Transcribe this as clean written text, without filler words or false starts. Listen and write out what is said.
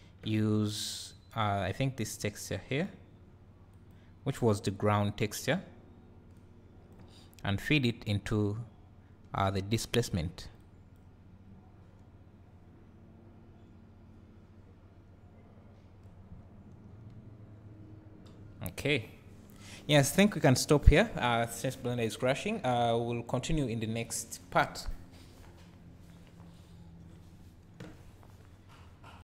use I think this texture here, which was the ground texture, and feed it into the displacement. Okay. Yes, I think we can stop here since Blender is crashing. We'll continue in the next part.